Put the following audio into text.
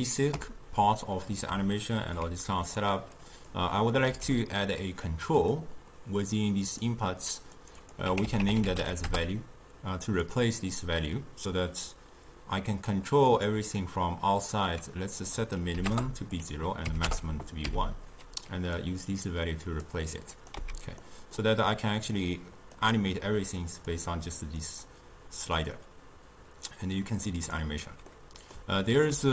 basic part of this animation and all this kind of setup, I would like to add a control within these inputs. We can name that as a value to replace this value, so that I can control everything from outside. Let's set the minimum to be 0 and the maximum to be 1, and use this value to replace it. Okay, so that I can actually animate everything based on just this slider, and you can see this animation. There is